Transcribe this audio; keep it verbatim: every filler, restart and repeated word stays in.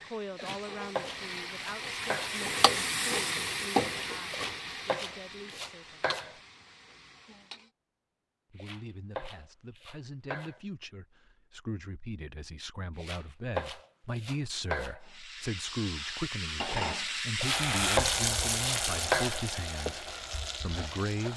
coiled all around the tree with outstretched necks and spears like a deadly serpent. We live in the past, the present, and the future, Scrooge repeated as he scrambled out of bed. My dear sir, said Scrooge, quickening his pace, and taking the old gentleman by both his hands. From the grave